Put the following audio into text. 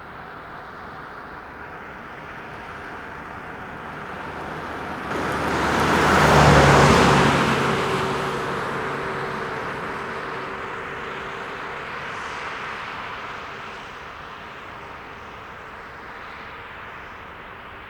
(no speech)